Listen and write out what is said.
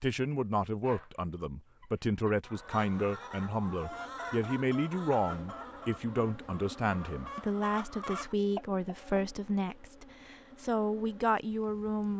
Titian would not have worked under them, but Tintoret was kinder and humbler, yet he may lead you wrong if you don't understand him. The last of this week or the first of next. So we got you a room